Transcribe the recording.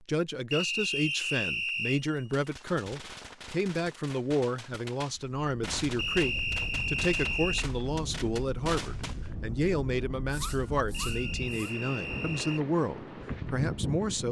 Judge Augustus H. Fenn, Major and Brevet Colonel, came back from the war having lost an arm at Cedar Creek to take a course in the law school at Harvard, and Yale made him a Master of Arts in 1889. In the world, perhaps more so